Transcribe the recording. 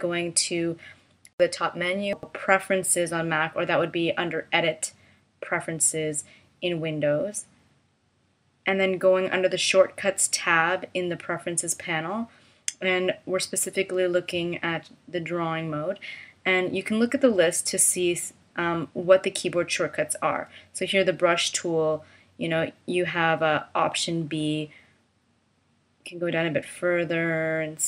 going to the top menu, Preferences on Mac, or that would be under Edit, Preferences in Windows. And then going under the Shortcuts tab in the Preferences panel, and we're specifically looking at the drawing mode. And you can look at the list to see what the keyboard shortcuts are. So here the brush tool, you have Option B. You can go down a bit further and